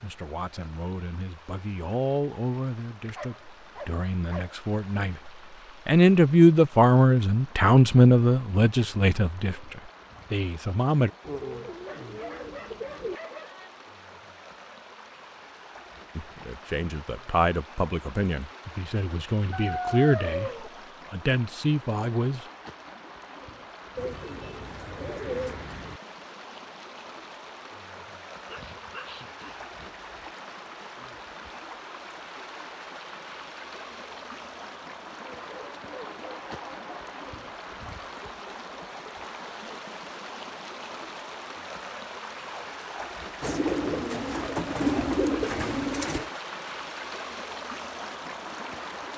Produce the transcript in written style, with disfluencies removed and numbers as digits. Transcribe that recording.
Mr. Watson rode in his buggy all over their district during the next fortnight, and interviewed the farmers and townsmen of the legislative district. The thermometer it changes the tide of public opinion. He said it was going to be a clear day. A dense sea fog was